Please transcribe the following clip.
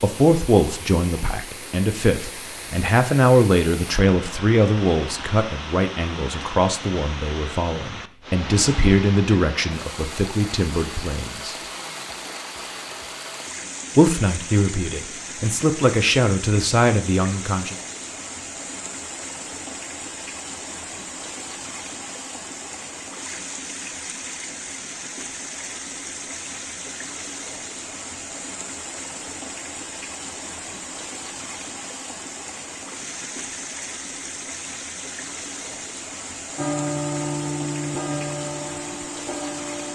A fourth wolf joined the pack, and a fifth, and half an hour later the trail of 3 other wolves cut at right angles across the one they were following, and disappeared in the direction of the thickly timbered plains. "Wolf night," he repeated, and slipped like a shadow to the side of the unconscious.